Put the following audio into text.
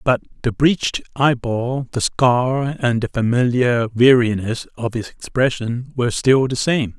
But the breached eyeball, the scar, and the familiar weariness of his expression were still the same.